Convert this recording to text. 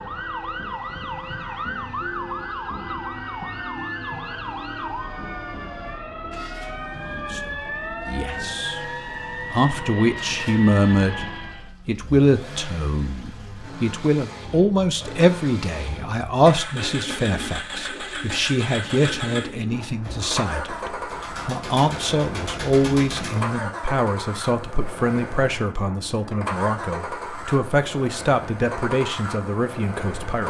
Yes. After which he murmured, "It will atone. It will." Almost every day I asked Mrs. Fairfax if she had yet heard anything decided. Her answer was always in the powers have sought to put friendly pressure upon the Sultan of Morocco to effectually stop the depredations of the Riffian coast pirates.